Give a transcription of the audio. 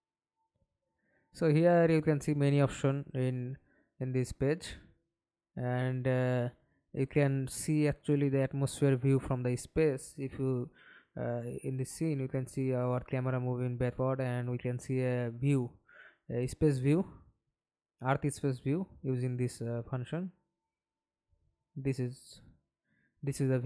So here you can see many options in this page, and you can see actually the atmosphere view from the space. If you in this scene, you can see our camera moving backward, and we can see a view, a space view, Earth space view using this function. This is the